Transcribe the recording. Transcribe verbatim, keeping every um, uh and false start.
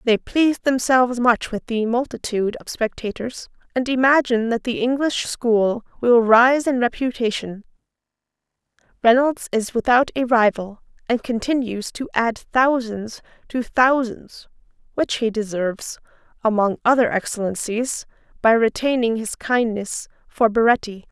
They pleased themselves much with the multitude of spectators, and imagine that the English school will rise in reputation. Reynolds is without a rival, and continues to add thousands to thousands, which he deserves, among other excellencies, by retaining his kindness for Baretti.